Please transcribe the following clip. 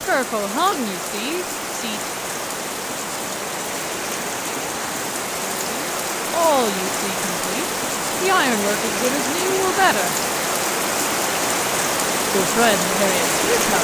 Careful hung, you see. All you see complete. The ironwork as good as new or better. Your friend Harriet Smith,